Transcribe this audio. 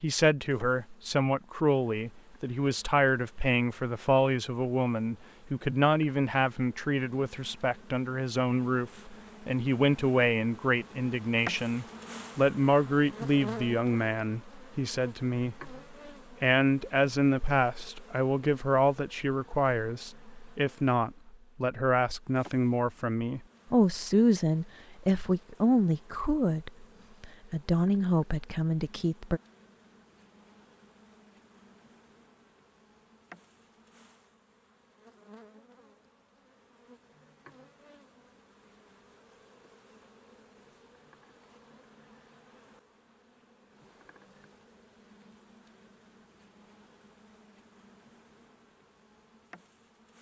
He said to her, somewhat cruelly, that he was tired of paying for the follies of a woman who could not even have him treated with respect under his own roof, and he went away in great indignation. "Let Marguerite leave the young man," he said to me, "and, as in the past, I will give her all that she requires. If not, let her ask nothing more from me." Oh, Susan, if we only could! A dawning hope had come into Keith.